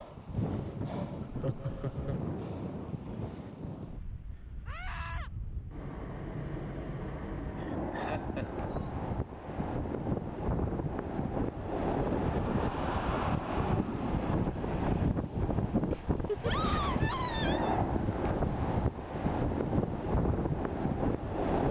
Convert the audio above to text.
(no speech)